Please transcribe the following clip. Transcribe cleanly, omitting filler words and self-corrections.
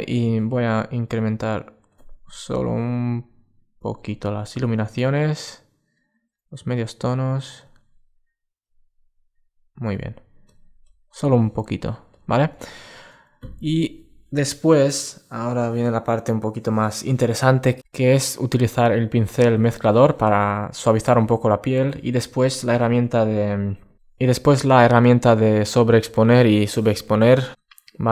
Y voy a incrementar solo un poquito las iluminaciones, los medios tonos. Muy bien. Solo un poquito, ¿vale? Y después, ahora viene la parte un poquito más interesante, que es utilizar el pincel mezclador para suavizar un poco la piel y después la herramienta de sobreexponer y subexponer, ¿vale?